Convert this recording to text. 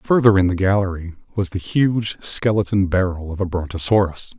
Further in the gallery was the huge skeleton barrel of a Brontosaurus.